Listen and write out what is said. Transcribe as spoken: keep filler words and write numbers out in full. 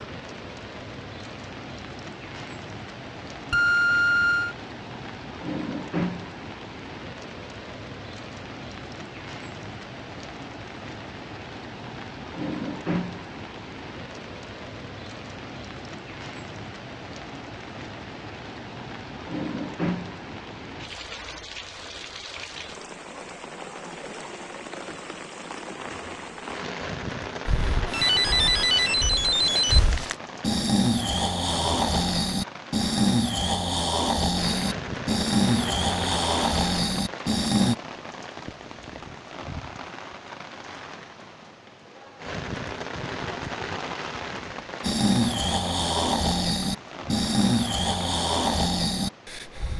(no speech)